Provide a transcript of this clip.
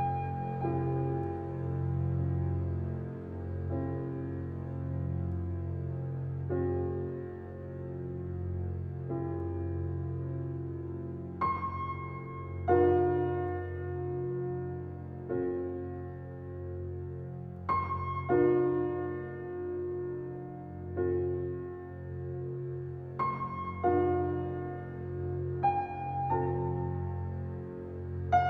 (no speech)